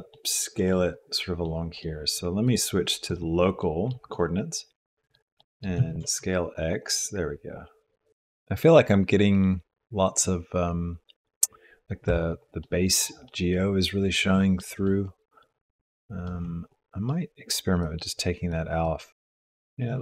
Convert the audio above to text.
scale it sort of along here. So let me switch to local coordinates and scale X. There we go. I feel like I'm getting lots of like the base geo is really showing through. I might experiment with just taking that out. Yeah,